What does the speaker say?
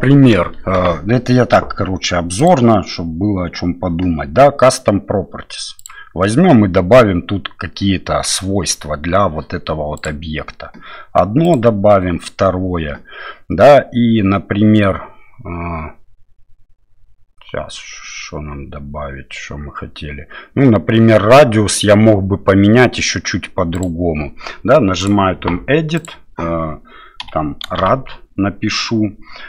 пример. Это я так, короче, обзорно, чтобы было о чем подумать. Да, Custom Properties. Возьмем и добавим тут какие-то свойства для вот этого вот объекта. Одно добавим, второе. Да, и, например, сейчас, что нам добавить, что мы хотели. Ну, например, радиус я мог бы поменять еще чуть по-другому. Да, нажимаю там Edit, там Rad напишу.